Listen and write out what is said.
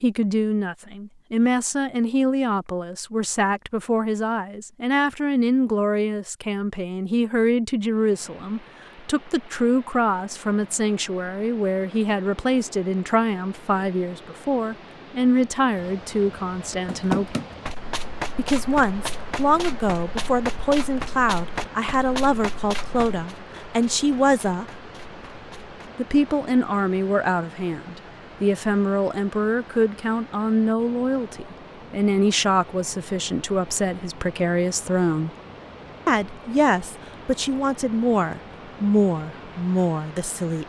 He could do nothing. Emesa and Heliopolis were sacked before his eyes, and after an inglorious campaign he hurried to Jerusalem, took the true cross from its sanctuary where he had replaced it in triumph 5 years before, and retired to Constantinople. Because once, long ago, before the poison cloud, I had a lover called Clodagh, and she was a... The people and army were out of hand. The ephemeral emperor could count on no loyalty, and any shock was sufficient to upset his precarious throne. Yes, but she wanted more, the silly